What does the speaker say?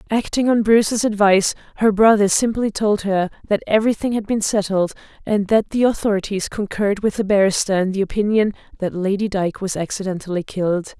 Acting on Bruce's advice, her brother simply told her that everything had been settled and that the authorities concurred with the barrister in the opinion that Lady Dyke was accidentally killed.